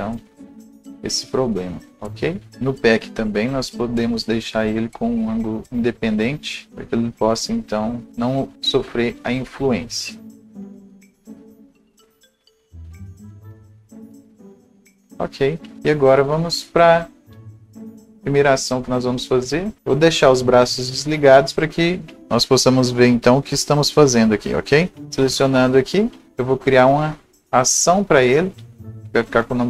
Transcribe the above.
então esse problema, ok? No PEC também nós podemos deixar ele com um ângulo independente, para que ele possa então não sofrer a influência. Ok, e agora vamos para a primeira ação que nós vamos fazer. Vou deixar os braços desligados para que nós possamos ver então o que estamos fazendo aqui, ok? Selecionando aqui, eu vou criar uma ação para ele, vai ficar com o nome